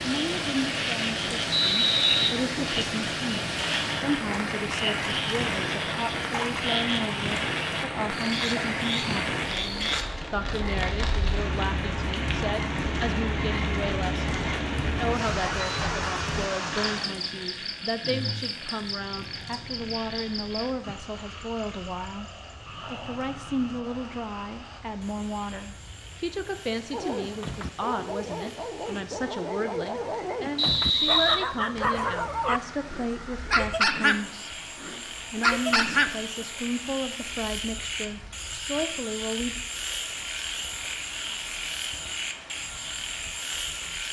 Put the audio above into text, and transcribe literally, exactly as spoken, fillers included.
Many Hindustani Christians repeated Muhammad. Sometimes it is said that rivers of hot clay flowing over it, but often it is even without. Doctor Meredith, the Lord Laughington, said, as we were getting away last night, oh, how that Dark boiled burns my teeth, that they should come round after the water in the lower vessel has boiled a while. If the rice seems a little dry, add more water. She took a fancy to me, which was odd, wasn't it? And I'm such a wordling. And she let me come in and out. Pressed a plate with cracker crumbs, and on the next place a spoonful of the fried mixture. Joyfully will we